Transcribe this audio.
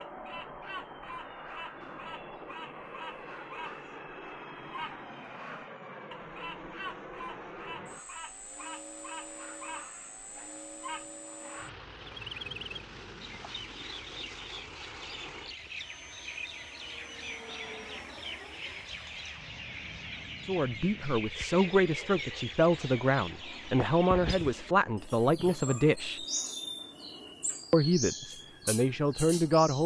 Sword beat her with so great a stroke that she fell to the ground, and the helm on her head was flattened to the likeness of a dish. Or heathens, and they shall turn to God